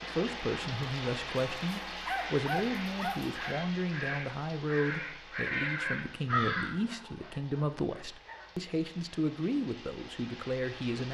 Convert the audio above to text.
The first person whom he thus questioned was an old man who was wandering down the high road that leads from the kingdom of the east to the kingdom of the west. He hastens to agree with those who declare he is an